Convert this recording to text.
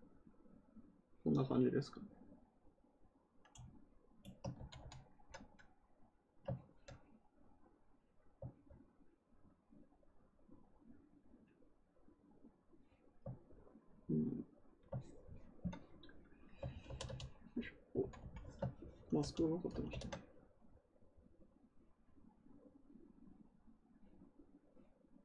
こんな感じですかね。マスクが残ってましたね。